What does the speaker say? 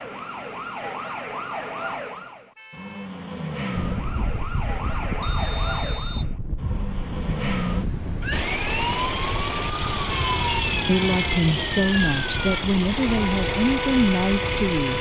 They loved him so much that whenever they had anything nice to eat,